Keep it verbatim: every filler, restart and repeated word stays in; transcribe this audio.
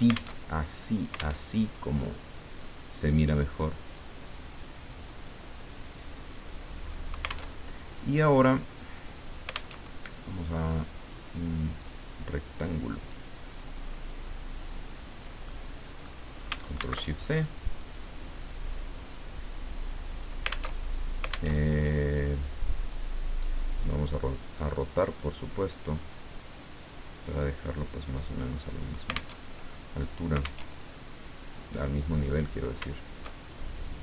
así, así, así como se mira mejor. Y ahora vamos a un rectángulo. Control Shift C. Eh, vamos a, ro a rotar, por supuesto, para dejarlo pues más o menos a la misma altura, al mismo nivel, quiero decir.